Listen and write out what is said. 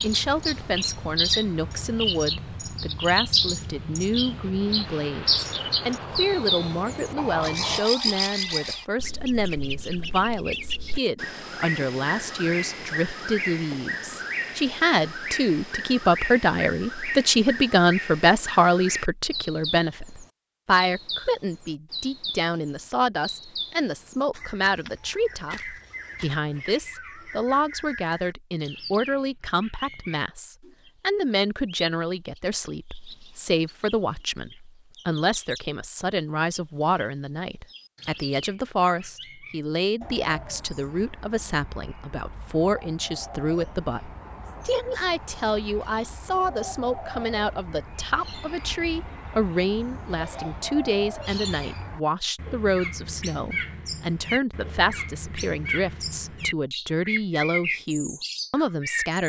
In sheltered fence corners and nooks in the wood the grass lifted new green blades, and queer little Margaret Llewellen showed Nan where the first anemones and violets hid under last year's drifted leaves. She had, too, to keep up her diary that she had begun for Bess Harley's particular benefit. Fire couldn't be deep down in the sawdust and the smoke come out of the treetop. Behind this, the logs were gathered in an orderly, compact mass, and the men could generally get their sleep, save for the watchman, unless there came a sudden rise of water in the night. At the edge of the forest, he laid the axe to the root of a sapling about 4 inches through at the butt. "Didn't I tell you I saw the smoke coming out of the top of a tree?" A rain lasting 2 days and a night washed the roads of snow and turned the fast-disappearing drifts to a dirty yellow hue. Some of them scattered